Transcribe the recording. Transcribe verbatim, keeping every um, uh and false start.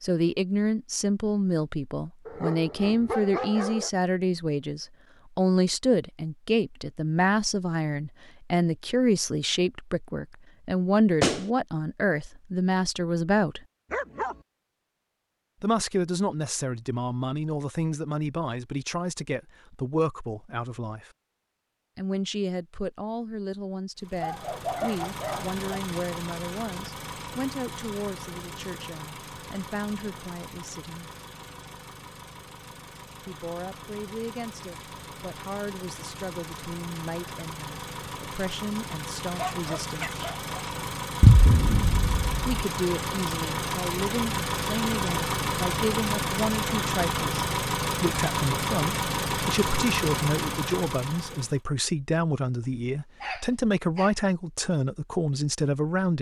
So the ignorant, simple mill people, when they came for their easy Saturday's wages, only stood and gaped at the mass of iron and the curiously shaped brickwork, and wondered what on earth the master was about. The muscular does not necessarily demand money nor the things that money buys, but he tries to get the workable out of life. And when she had put all her little ones to bed, we, wondering where the mother was, went out towards the little churchyard and found her quietly sitting. He bore up bravely against it, but hard was the struggle between might and might, oppression and staunch resistance. We could do it easily by living in plain way, by giving up one or two trifles. Looked at from the front, we should pretty sure to note that the jawbones, as they proceed downward under the ear, tend to make a right-angled turn at the corners instead of a rounded